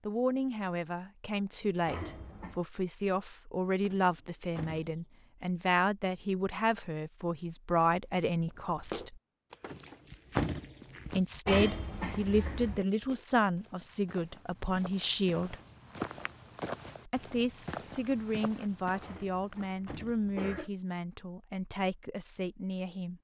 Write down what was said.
The warning, however, came too late, for Frithiof already loved the fair maiden, and vowed that he would have her for his bride at any cost. Instead, he lifted the little son of Sigurd upon his shield. At this, Sigurd Ring invited the old man to remove his mantle and take a seat near him.